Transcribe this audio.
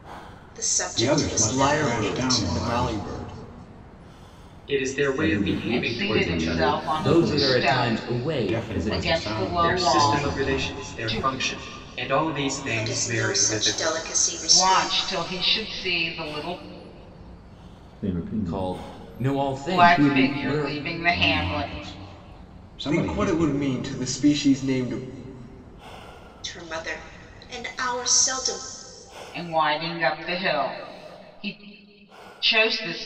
The subject is liar and the Valley Bird. It is their way of behaving towards each other. Those that are at times away against the their system of relations, their function, and all these things vary with delicacy. Watch till he should see the little called Know All Things black figure leaving the hamlet. Think what it would mean to the species named her mother, and ours seldom. And winding up the hill, he chose this